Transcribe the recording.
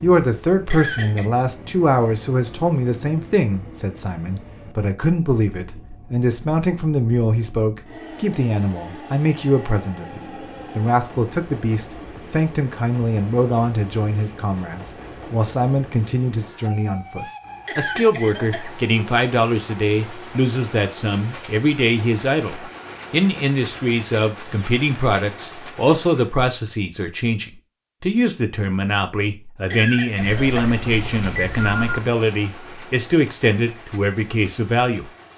"You are the third person in the last 2 hours who has told me the same thing," said Simon, but I couldn't believe it, and dismounting from the mule he spoke. "Keep the animal, I make you a present of it." The rascal took the beast, thanked him kindly, and rode on to join his comrades, while Simon continued his journey on foot. A skilled worker, getting $5 a day, loses that sum every day he is idle. In industries of competing products, also the processes are changing. To use the term monopoly of any and every limitation of economic ability is to extend it to every case of value.